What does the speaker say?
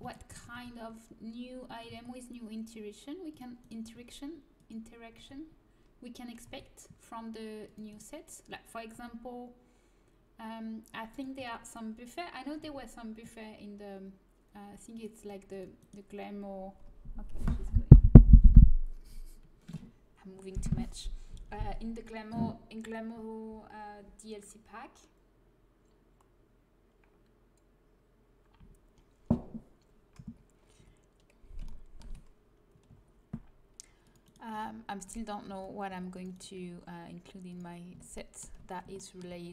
what kind of new item with new interaction we can we can expect from the new sets. Like for example, I think there are some buffet. I know there were some buffet in the I think it's like the glamour. Okay, she's going. I'm moving too much. In the glamour DLC pack. I still don't know what I'm going to include in my set that is related